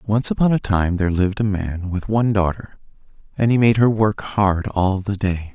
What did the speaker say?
Once upon a time there lived a man with one daughter, and he made her work hard all the day.